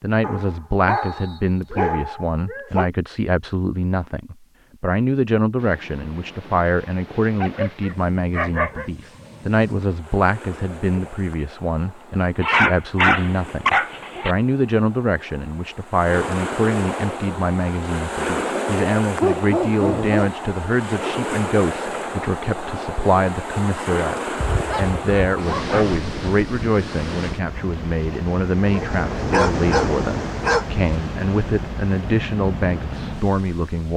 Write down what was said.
The night was as black as had been the previous one, and I could see absolutely nothing. But I knew the general direction in which to fire, and accordingly emptied my magazine at the beast. The night was as black as had been the previous one, and I could see absolutely nothing. But I knew the general direction in which to fire, and accordingly emptied my magazine at the beast. These animals did a great deal of damage to the herds of sheep and goats, which were kept to supply the commissariat, and there was always great rejoicing when a capture was made in one of the many traps that were laid for them. Came, and with it an additional bank of stormy-looking water.